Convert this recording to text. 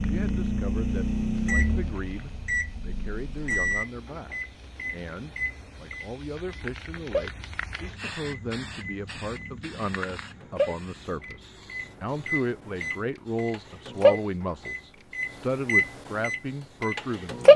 She had discovered that, like the grebe, they carried their young on their back, and, like all the other fish in the lake, she supposed them to be a part of the unrest up on the surface. Down through it lay great rolls of swallowing mussels, studded with grasping protuberances.